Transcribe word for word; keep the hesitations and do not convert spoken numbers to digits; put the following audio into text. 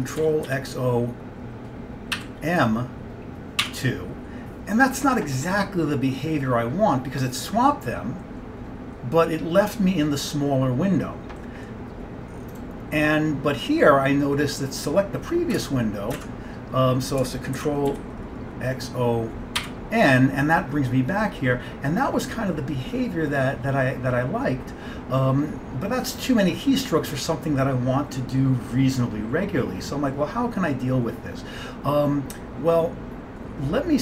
Control X O M two. And that's not exactly the behavior I want because it swapped them, but it left me in the smaller window. And but here I notice that select the previous window, um, so it's a Control X O N, and that brings me back here. And that was kind of the behavior that that I that I liked. Um, but that's too many keystrokes for something that I want to do reasonably regularly. So I'm like, well, how can I deal with this? Um, well, let me